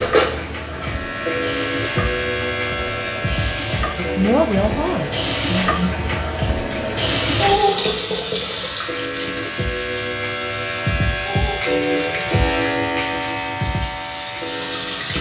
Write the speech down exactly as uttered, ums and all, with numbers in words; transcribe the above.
It's more real hard.